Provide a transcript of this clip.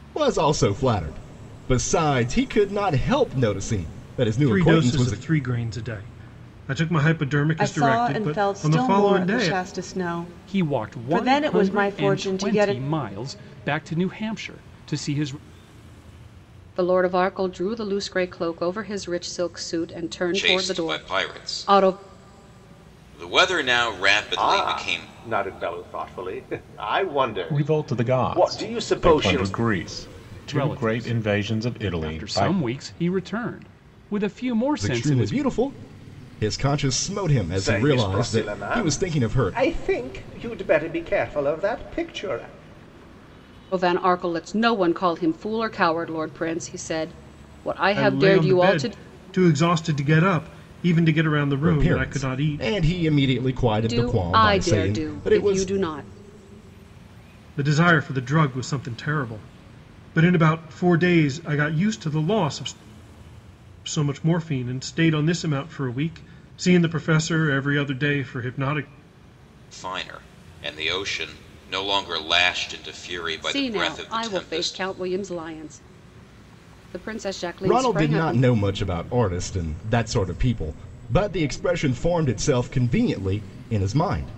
was also flattered. Besides, he could not help noticing that his new acquaintance was 3 grains a day. I took my hypodermic as directed, but on the following day, Shasta snow. He walked 120 miles back to New Hampshire to see his... The Lord of Arkell drew the loose gray cloak over his rich silk suit and turned toward the door. Chased by pirates. The weather now rapidly became... nodded Bellew thoughtfully. I wonder... Revolt of the gods. What do you suppose she was... Greece. 2 great invasions of Italy. After some weeks, he returned, with a few more cents in his... beautiful. His conscience smote him as he realized that he was thinking of her. I think you'd better be careful of that picture. Van Arkell lets no one call him fool or coward, Lord Prince, he said. What I have dared you all to... Too exhausted to get up, even to get around the room, and I could not eat. And he immediately quieted the qualm by saying that it was... you do not. The desire for the drug was something terrible. But in about 4 days, I got used to the loss of so much morphine and stayed on this amount for a week, seeing the professor every other day for hypnotic... Finer, and the ocean, no longer lashed into fury by the breath of the tempest. I will face Count William's lions. The Princess Jacqueline Ronald did not know much about artists and that sort of people, but the expression formed itself conveniently in his mind.